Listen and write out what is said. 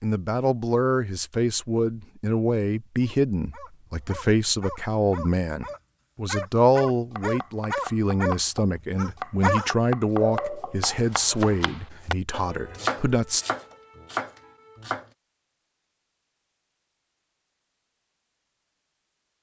In the battle blur his face would, in a way, be hidden, like the face of a cowled man. Was a dull, weight-like feeling in his stomach, and when he tried to walk, his head swayed, and he tottered. Could not